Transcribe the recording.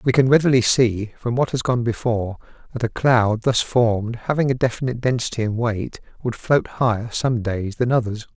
We can readily see from what has gone before that a cloud thus formed, having a definite density and weight, would float higher some days than others.